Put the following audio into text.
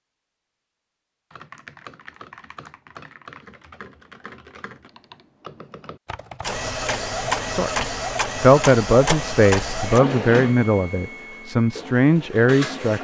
Felt that above his face, above the very middle of it, some strange airy structure